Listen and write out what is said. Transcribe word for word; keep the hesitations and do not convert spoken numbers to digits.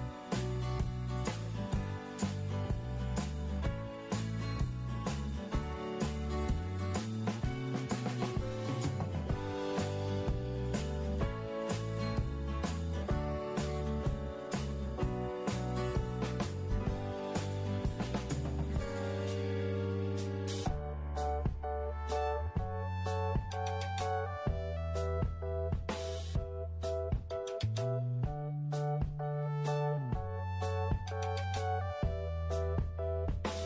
(no speech)